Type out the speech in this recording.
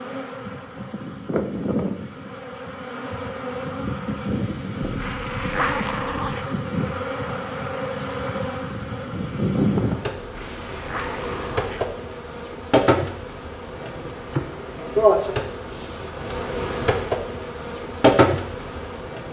Bota.